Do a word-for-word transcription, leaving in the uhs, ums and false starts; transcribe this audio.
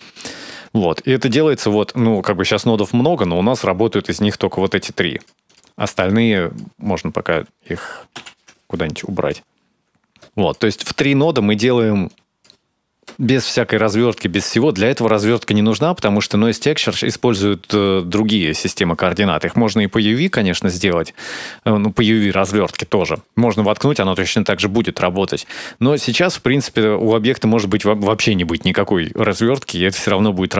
Вот. И это делается вот, ну, как бы сейчас нодов много, но у нас работают из них только вот эти три. Остальные можно пока их куда-нибудь убрать. Вот. То есть в три нода мы делаем без всякой развертки, без всего. Для этого развертка не нужна, потому что Noise Texture использует э, другие системы координат. Их можно и по ю ви, конечно, сделать. Э, ну, по ю ви развертки тоже. Можно воткнуть, оно точно так же будет работать. Но сейчас, в принципе, у объекта может быть вообще не быть никакой развертки, и это все равно будет